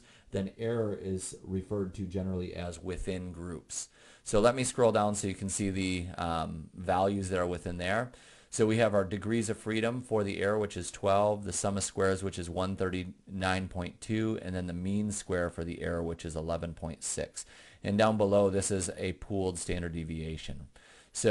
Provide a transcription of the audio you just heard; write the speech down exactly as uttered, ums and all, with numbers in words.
then error is referred to generally as within groups. So let me scroll down so you can see the um, values that are within there. So we have our degrees of freedom for the error, which is twelve, the sum of squares, which is one thirty-nine point two, and then the mean square for the error, which is eleven point six. And down below, this is a pooled standard deviation.